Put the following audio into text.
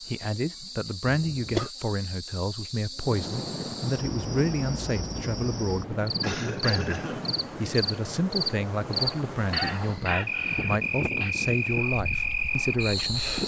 He added that the brandy you get at foreign hotels was mere poison, and that it was really unsafe to travel abroad without a bottle of brandy. He said that a simple thing like a bottle of brandy in your bag might often save your life. Consideration